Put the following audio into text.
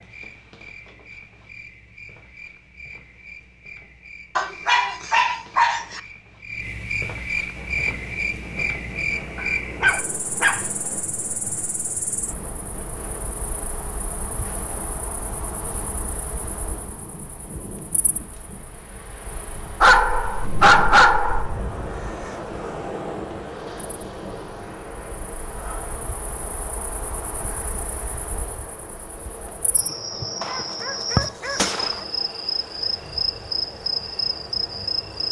(no speech)